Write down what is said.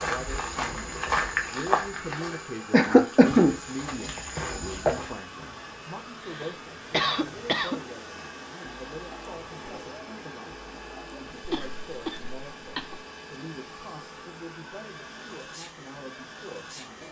Where you communicate with your business medium will you find them. Martin Soroka, he didn't go where the little Paul Confessor came along. Some people write poetry more so. To leave it costs, it will be better to cue it half an hour before time.